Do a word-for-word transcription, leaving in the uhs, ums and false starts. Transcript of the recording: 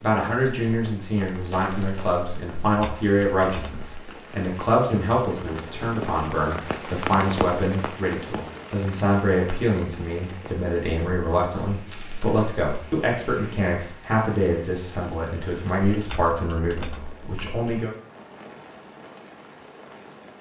About a hundred juniors and seniors resigned from their clubs in a final fury of righteousness, and the clubs in helplessness turned upon Byrne the finest weapon, ridicule. "Doesn't sound very appealing to me," admitted Amory reluctantly. "But let's go." Two expert mechanics half a day to disassemble it into its minutest parts and remove them, which only go